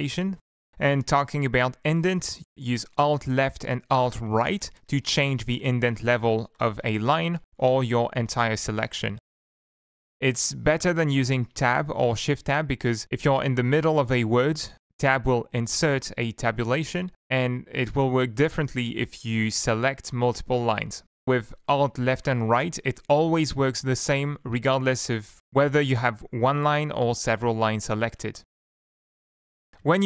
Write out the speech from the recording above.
application. And talking about indents, use Alt left and Alt right to change the indent level of a line or your entire selection. It's better than using Tab or Shift Tab because if you're in the middle of a word, Tab will insert a tabulation and it will work differently if you select multiple lines. With Alt left and right, it always works the same regardless of whether you have one line or several lines selected. When